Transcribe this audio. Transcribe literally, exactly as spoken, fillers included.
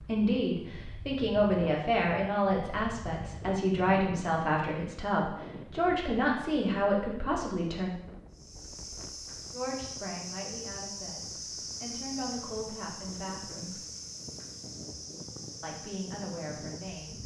Indeed, thinking over the affair in all its aspects as he dried himself after his tub, George could not see how it could possibly turn. George sprang lightly out of bed and turned on the cold tap in the bathroom. Like being unaware of her name,